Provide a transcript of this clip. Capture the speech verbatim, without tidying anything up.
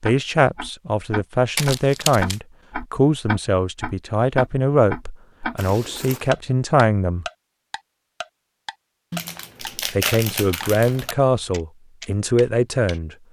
These chaps, after the fashion of their kind, cause themselves to be tied up in a rope, an old sea captain tying them. They came to a grand castle. Into it they turned,